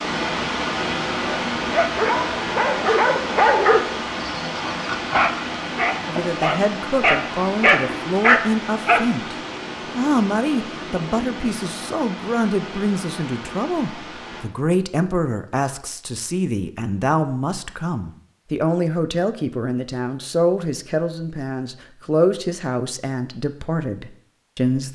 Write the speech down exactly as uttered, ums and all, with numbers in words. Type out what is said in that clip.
That the head cook had fallen to the floor in a faint. Ah, Marie, the butter piece is so grand it brings us into trouble. The great emperor asks to see thee, and thou must come. The only hotel keeper in the town sold his kettles and pans, closed his house, and departed.